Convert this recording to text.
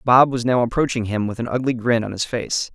Bob was now approaching him with an ugly grin on his face.